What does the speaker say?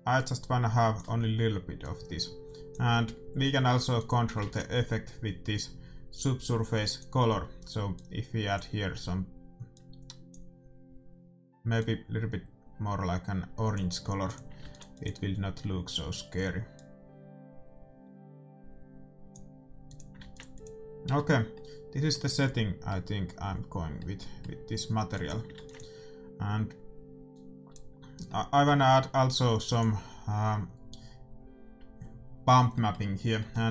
I just wanna have only a little bit of this. And we can also control the effect with this subsurface color. So if we add here some, maybe a little bit more like an orange color, it will not look so scary. Okay, this is the setting I think I'm going with this material. And I wanna add also some bump mapping here. And